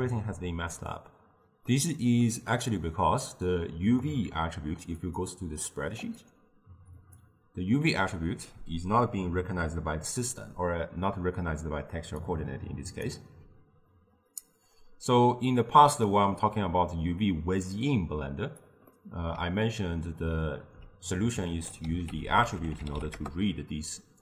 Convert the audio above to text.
everything has been messed up. This is actually because the UV attribute, if you go to the spreadsheet, the UV attribute is not being recognized by the system, or not recognized by textual coordinate in this case. So in the past, when I'm talking about UV within Blender, I mentioned the solution is to use the attribute in order to read this